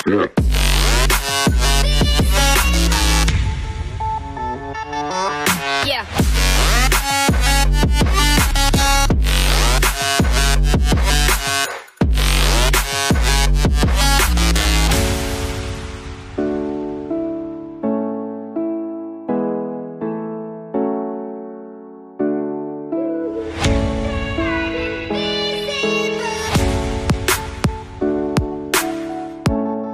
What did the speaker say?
Yeah. Yeah.